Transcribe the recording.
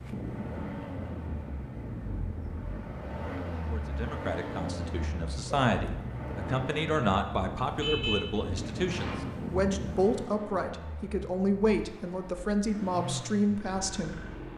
Towards a democratic constitution of society, accompanied or not by popular political institutions. Wedged bolt upright, he could only wait and let the frenzied mob stream past him.